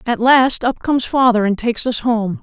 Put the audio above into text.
At last up comes Father and takes us home.